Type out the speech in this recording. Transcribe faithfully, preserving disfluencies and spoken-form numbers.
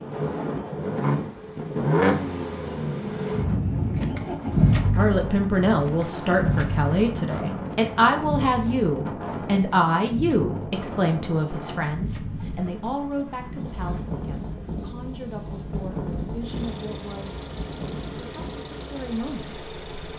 Scarlett Pimpernel will start for Calais today. And I will have you. And I you, exclaimed two of his friends. And they all rode back to the palace together, conjured up before her a vision of what was perhaps a historic moment.